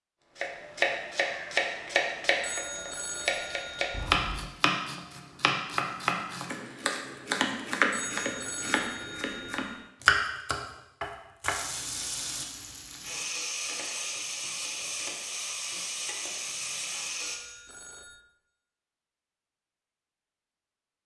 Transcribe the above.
(no speech)